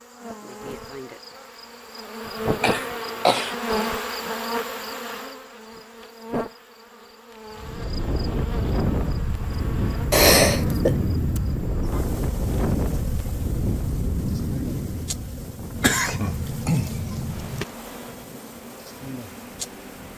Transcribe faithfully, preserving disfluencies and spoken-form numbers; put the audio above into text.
I can't find it.